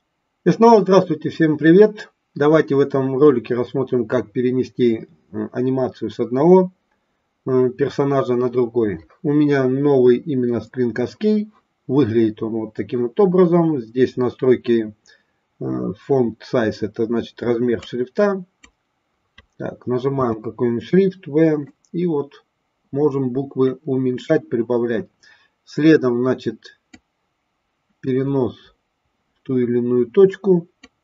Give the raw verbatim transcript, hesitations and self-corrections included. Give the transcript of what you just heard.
И снова здравствуйте, всем привет! Давайте в этом ролике рассмотрим, как перенести анимацию с одного персонажа на другой. У меня новый именно Screen Cascade. Выглядит он вот таким вот образом. Здесь настройки font size, это значит размер шрифта. Так, нажимаем какой-нибудь шрифт V и вот можем буквы уменьшать, прибавлять. Следом, значит, перенос в ту или иную точку.